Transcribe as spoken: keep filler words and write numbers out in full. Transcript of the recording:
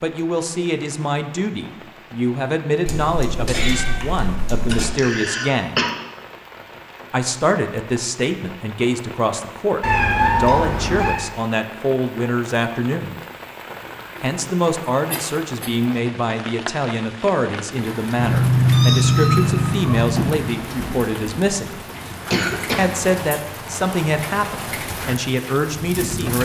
But you will see it is my duty. You have admitted knowledge of at least one of the mysterious gang. I started at this statement and gazed across the court, dull and cheerless on that cold winter's afternoon. Hence the most ardent searches being made by the Italian authorities into the manor, and descriptions of females lately reported as missing. Had said that something had happened, and she had urged me to see her